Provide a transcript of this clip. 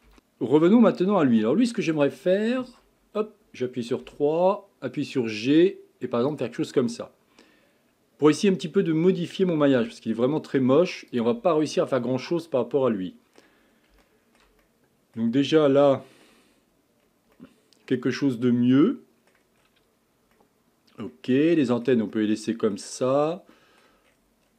Revenons maintenant à lui. Alors lui, ce que j'aimerais faire, hop, j'appuie sur 3, appuie sur G, et par exemple faire quelque chose comme ça. Pour essayer un petit peu de modifier mon maillage, parce qu'il est vraiment très moche, et on va pas réussir à faire grand chose par rapport à lui. Donc déjà là, quelque chose de mieux. Ok, les antennes, on peut les laisser comme ça.